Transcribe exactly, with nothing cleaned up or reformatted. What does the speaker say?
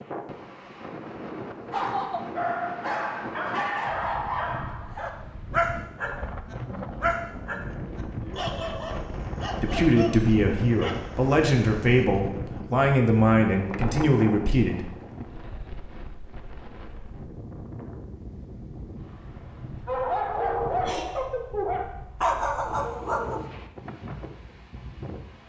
Deputed to be a hero, a legend or fable, lying in the mind and continually repeated.